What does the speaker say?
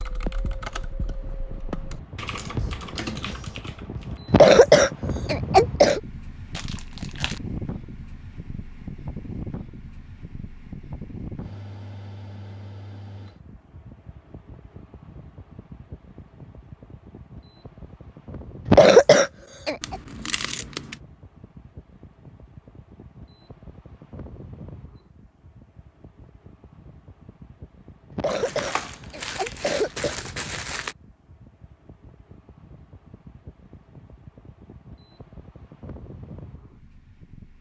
(no speech)